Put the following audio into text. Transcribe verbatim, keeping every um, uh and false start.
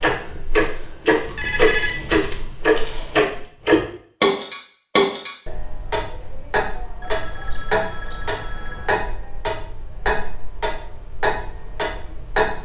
(no speech)